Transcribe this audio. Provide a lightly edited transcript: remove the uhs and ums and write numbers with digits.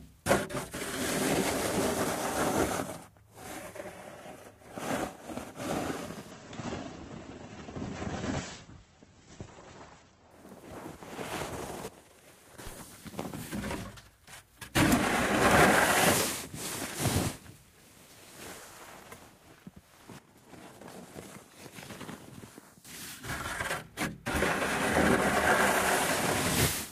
(no speech)